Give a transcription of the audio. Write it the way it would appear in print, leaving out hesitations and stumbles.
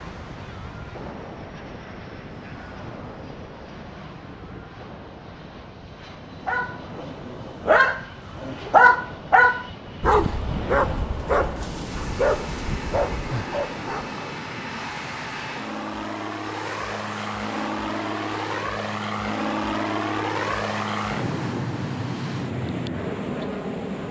(no speech)